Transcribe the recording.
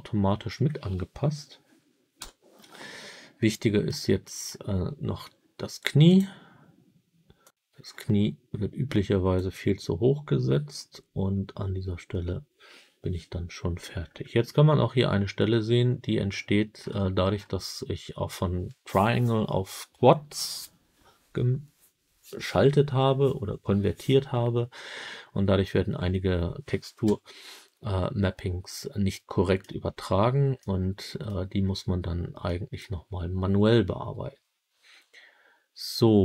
automatisch mit angepasst. Wichtiger ist jetzt noch das Knie. Das Knie wird üblicherweise viel zu hoch gesetzt und an dieser Stelle bin ich dann schon fertig. Jetzt kann man auch hier eine Stelle sehen, die entsteht dadurch, dass ich auch von Triangle auf Quads geschaltet habe oder konvertiert habe und dadurch werden einige Textur-Mappings nicht korrekt übertragen und die muss man dann eigentlich nochmal manuell bearbeiten. So.